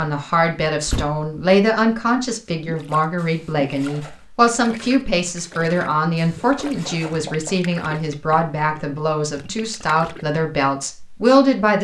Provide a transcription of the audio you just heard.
On the hard bed of stone lay the unconscious figure of Marguerite Blakeney, while some few paces further on the unfortunate Jew was receiving on his broad back the blows of 2 stout leather belts, wielded by the